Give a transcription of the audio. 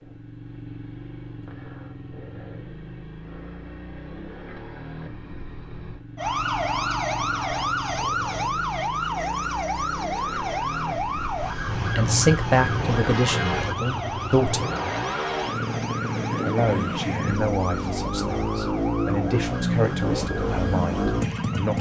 and sink back to the conditioning level, daunted. Alone, she had no eye for such things, an indifference characteristic of her mind, and not